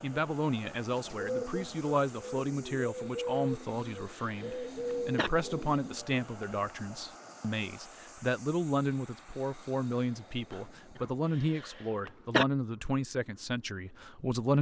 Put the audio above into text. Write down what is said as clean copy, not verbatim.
In Babylonia, as elsewhere, the priests utilized the floating material from which all mythologies were framed, and impressed upon it the stamp of their doctrines. Maze, that little London with its poor 4 millions of people, but the London he explored, the London of the 22nd century, was a London